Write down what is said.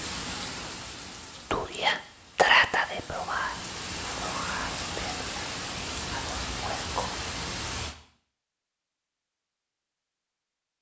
Tu día trata de probar hojas verdes a lo hueco.